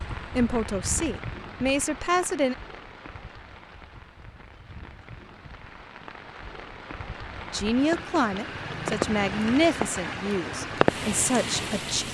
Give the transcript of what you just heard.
in Potosí may surpass it in genial climate, such magnificent views, and such a